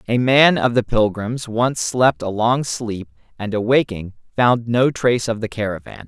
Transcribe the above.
A man of the pilgrims once slept a long sleep, and awaking, found no trace of the caravan.